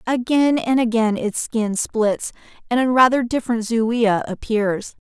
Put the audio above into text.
Again and again its skin splits, and a rather different Zuia appears.